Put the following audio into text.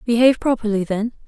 Behave properly then.